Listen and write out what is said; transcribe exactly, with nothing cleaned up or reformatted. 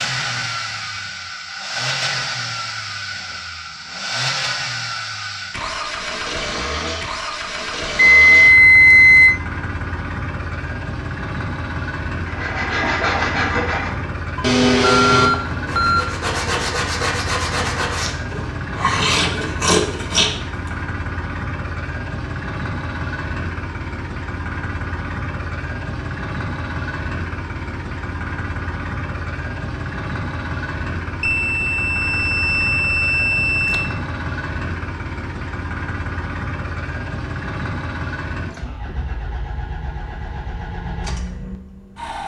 (no speech)